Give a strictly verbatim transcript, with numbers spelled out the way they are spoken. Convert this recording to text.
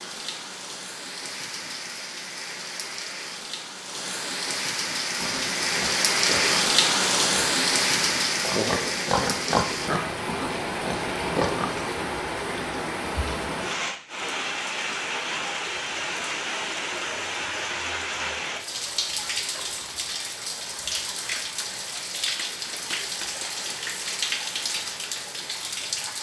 (no speech)